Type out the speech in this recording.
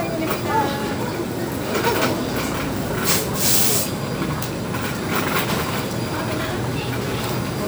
(no speech)